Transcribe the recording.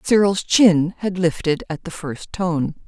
Cyril's chin had lifted at the first tone.